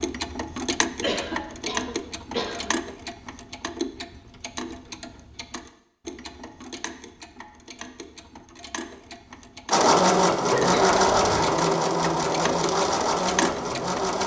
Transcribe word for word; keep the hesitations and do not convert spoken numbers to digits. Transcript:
(no speech)